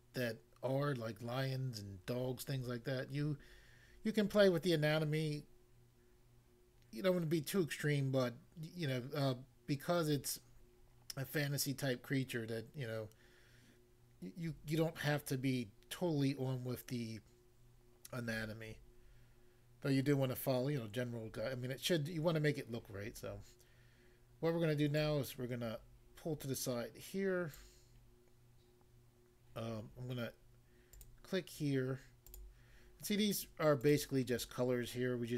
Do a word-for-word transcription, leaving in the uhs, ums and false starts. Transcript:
that are like lions and dogs, things like that. You you can play with the anatomy. You don't want to be too extreme, but you know, uh, because it's a fantasy type creature, that you know, you you don't have to be totally on with the anatomy. Though you do want to follow, you know, general guide. I mean, it should, you want to make it look right. So what we're going to do now is we're going to pull to the side here. Um, I'm going to click here. See, these are basically just colors here. We just